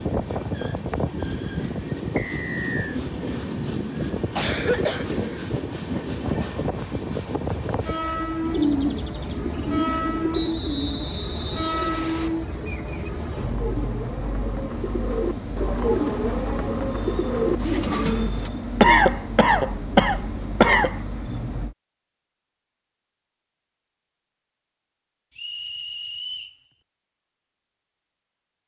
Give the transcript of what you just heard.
(no speech)